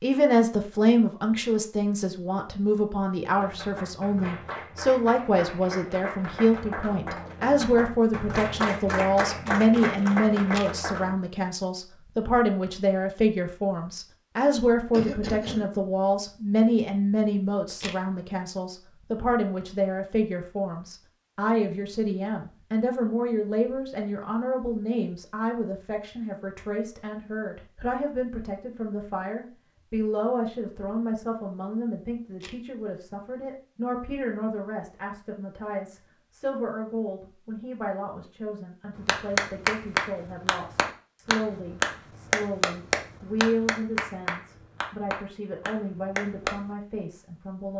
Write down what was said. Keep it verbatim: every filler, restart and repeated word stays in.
Even as the flame of unctuous things is wont to move upon the outer surface only, so likewise was it there from heel to point. As wherefore the protection of the walls, many and many moats surround the castles, the part in which they are a figure forms. As wherefore the protection of the walls, many and many moats surround the castles, the part in which they are a figure forms. I of your city am, and evermore your labors and your honorable names I with affection have retraced and heard. Could I have been protected from the fire? Below I should have thrown myself among them, and think that the teacher would have suffered it. Nor Peter nor the rest asked of Matthias silver or gold, when he by lot was chosen unto the place the guilty soul had lost. Slowly, slowly, wheels and descends, but I perceive it only by wind upon my face and from below.